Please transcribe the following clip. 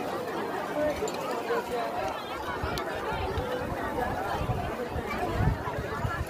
(no speech)